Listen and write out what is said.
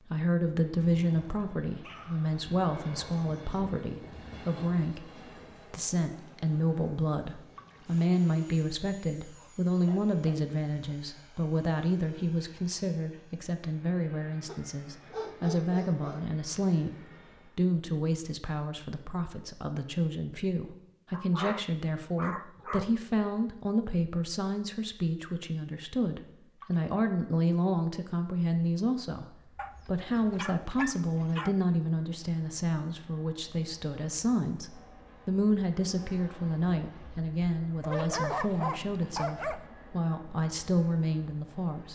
I heard of the division of property, of immense wealth and squalid poverty, of rank, descent, and noble blood. A man might be respected with only one of these advantages, but without either he was considered, except in very rare instances, as a vagabond and a slave, doomed to waste his powers for the profits of the chosen few. I conjectured, therefore, that he found on the paper signs for speech which he understood, and I ardently longed to comprehend these also. But how was that possible when I did not even understand the sounds for which they stood as signs? The moon had disappeared from the night, and again, with a lessened form, showed itself, while I still remained in the forest.